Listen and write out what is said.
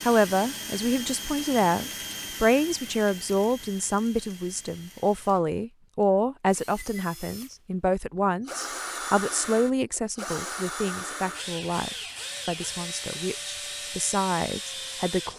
However, as we have just pointed out, brains which are absorbed in some bit of wisdom or folly, or, as it often happens, in both at once, are but slowly accessible to the things of actual life by this monster which, besides, had the